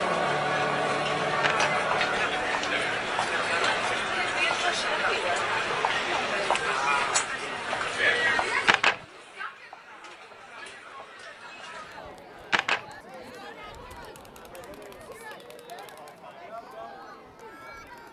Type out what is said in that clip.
(no speech)